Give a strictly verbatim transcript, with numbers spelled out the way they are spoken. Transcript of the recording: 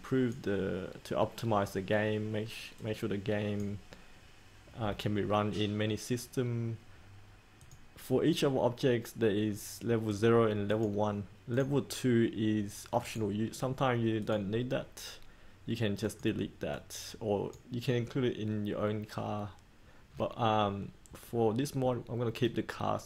improve the to optimize the game, make make sure the game uh, can be run in many systems. For each of our objects, there is level zero and level one. Level two is optional. You sometimes you don't need that. You can just delete that, or you can include it in your own car. But um, for this mod, I'm gonna keep the car